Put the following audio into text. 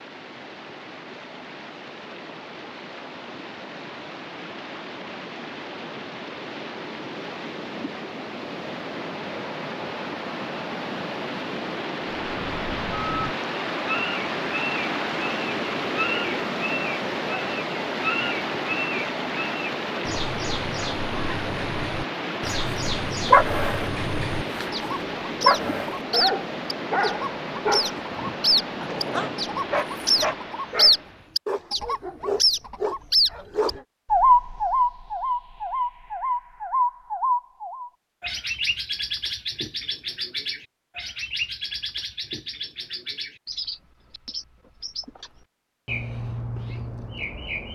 (no speech)